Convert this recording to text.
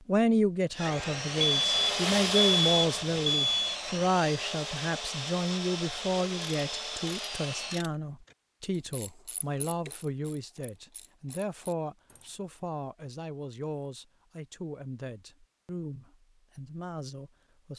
When you get out of the gates, you may go more slowly, for I shall perhaps join you before you get to Torrespiano. Tito, my love for you is dead, and therefore, so far as I was yours, I too am dead. Room, and Maso was